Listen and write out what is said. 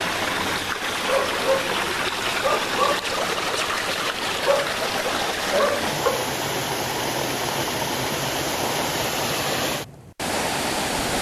(no speech)